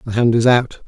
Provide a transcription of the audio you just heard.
The hand is out.